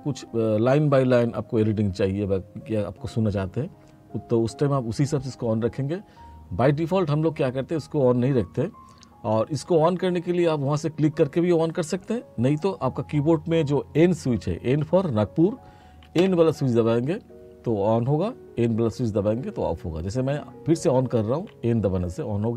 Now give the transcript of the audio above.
कुछ line by line आपको editing चाहिए क्या आपको सुनना चाहते हैं, तो उस टाइम आप उसी हिसाब से इसको ऑन रखेंगे। बाय डिफ़ॉल्ट हम लोग क्या करते हैं, इसको ऑन नहीं रखते, और इसको ऑन करने के लिए आप वहाँ से क्लिक करके भी ऑन कर सकते हैं, नहीं तो आपका कीबोर्ड में जो एन स्विच है, एन फॉर नागपुर, एन वाला स्विच दबाएंगे तो ऑन होगा, एन वाला स्विच दबाएंगे तो ऑफ होगा। जैसे मैं फिर से ऑन कर रहा हूँ, एन दबाने से ऑन होगा।